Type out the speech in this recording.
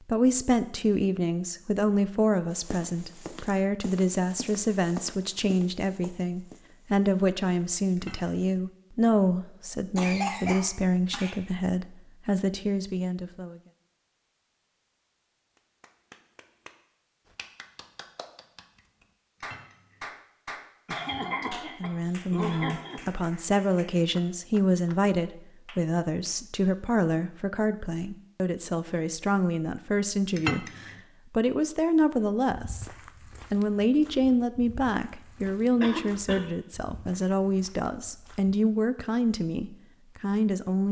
But we spent 2 evenings with only 4 of us present, prior to the disastrous events which changed everything, and of which I am soon to tell you. "No," said Mary, with a despairing shake of the head, as the tears began to flow again. And ran from the room. Upon several occasions he was invited, with others, to her parlor for card-playing. It showed itself very strongly in that first interview, but it was there nevertheless. And when Lady Jane led me back, your real nature asserted itself, as it always does, and you were kind to me, kind as only